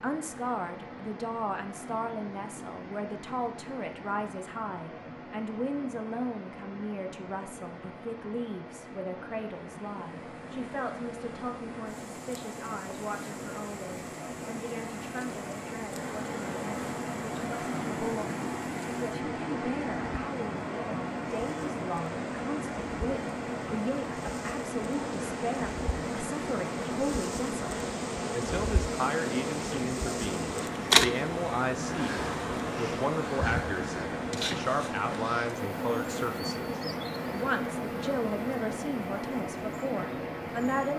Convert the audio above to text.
Unscarred, the daw and starling nestle where the tall turret rises high, and winds alone come near to rustle the thick leaves where their cradles lie. She felt Mr. Tulkinghorn's suspicious eyes watching her always, and began to tremble in dread of what he might enter, which must be born. But who can bear a power of will, days long, constant wit, the yoke of absolute despair, a suffering wholly desolate? Until this higher agency intervened, the animal eyes see, with wonderful accuracy, the sharp outlines and colored surfaces. Once, Jill had never seen Hortense before, and that